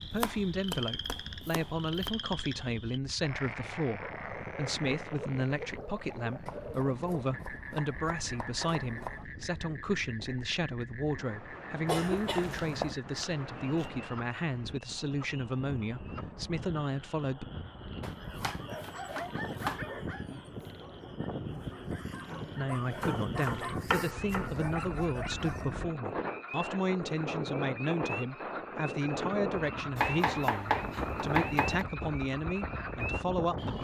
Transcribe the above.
perfumed envelope lay upon a little coffee table in the centre of the floor, and Smith, with an electric pocket lamp, a revolver, and a brassey beside him, sat on cushions in the shadow of the wardrobe. Having removed all traces of the scent of the orchid from our hands with a solution of ammonia, Smith and I had followed Now I could not doubt that a thing of another world stood before me. After my intentions were made known to him, have the entire direction of his line, to make the attack upon the enemy and to follow up the